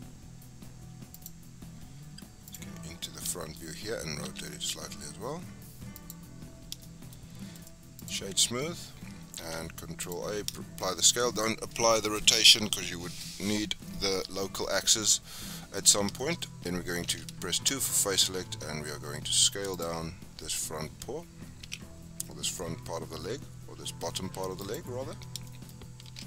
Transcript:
Into the front view here and rotate it slightly as well. Shade smooth and Control A, apply the scale. Don't apply the rotation because you would need the local axis at some point. Then we're going to press 2 for face select and we are going to scale down this front paw, or this front part of the leg, or this bottom part of the leg rather.